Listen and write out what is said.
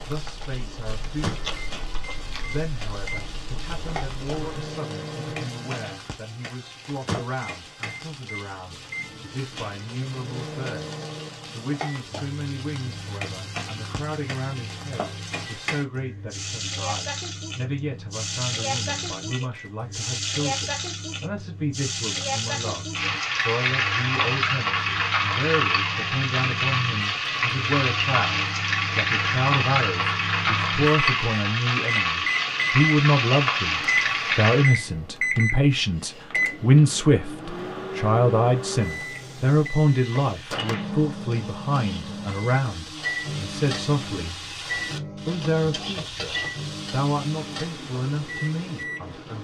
thus spake Zarathustra. Then, however, it happened that all of a sudden he became aware that he was flopped around and fluttered around, as if by innumerable birds. The whizzing of so many wings, however, and the crowding around his head was so great that he shut his eyes. Never yet have I found a woman by whom I should like to have children, unless it be this woman whom I love. So I left thee, O Tennis, and verily there came down upon him as it were a cloud, like a cloud of arrows, which poureth upon a new enemy. Who would not love thee, thou innocent, impatient, wind-swift, child-eyed sinner? Thereupon did Life look thoughtfully behind and around, and said softly, O Zarathustra, thou art not faithful enough to me.